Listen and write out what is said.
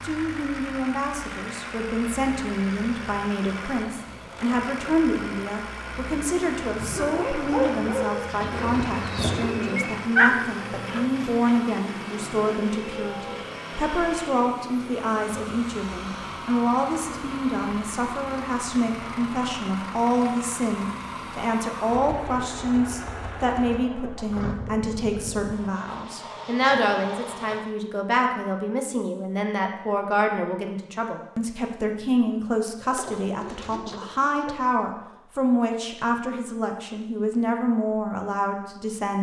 2 Hindu ambassadors who had been sent to England by a native prince and had returned to India were considered to have so polluted themselves by contact with strangers that nothing but being born again could restore them to purity. Pepper is dropped into the eyes of each of them, and while this is being done, the sufferer has to make a confession of all his sin, to answer all questions that may be put to him, and to take certain vows. And now, darlings, it's time for you to go back, or they'll be missing you, and then that poor gardener will get into trouble. Kept their king in close custody at the top of a high tower, from which, after his election, he was never more allowed to descend.